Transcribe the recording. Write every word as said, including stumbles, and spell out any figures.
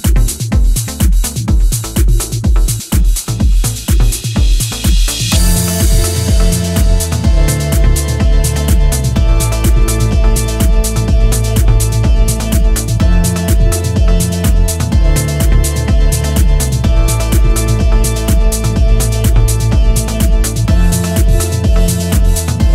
(no speech)